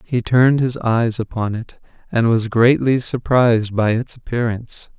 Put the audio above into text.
He turned his eyes upon it, and was greatly surprised by its appearance.